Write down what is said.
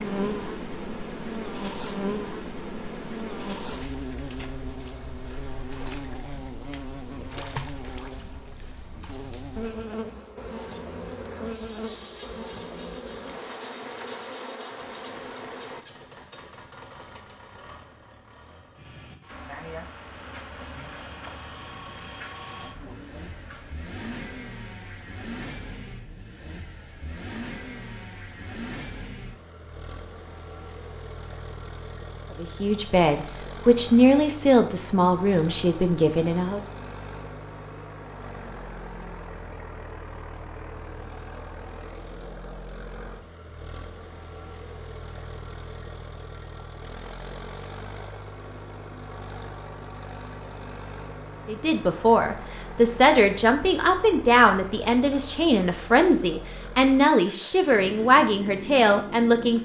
A huge bed, which nearly filled the small room she had been given in a hotel. They did before, the setter jumping up and down at the end of his chain in a frenzy, and Nellie shivering, wagging her tail, and looking